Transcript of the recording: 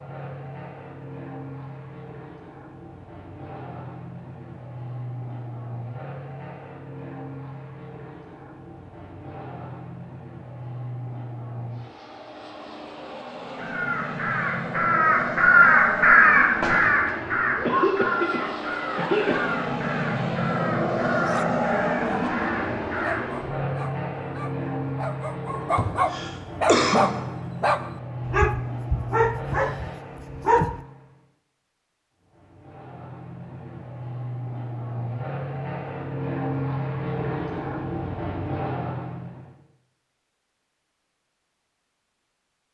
(no speech)